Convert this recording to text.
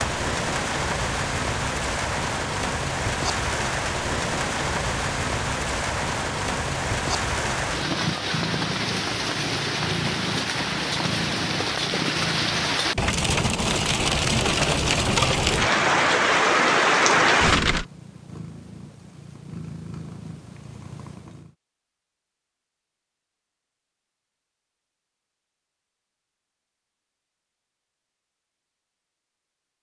(no speech)